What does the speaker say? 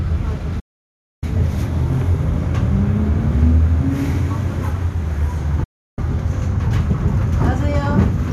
(no speech)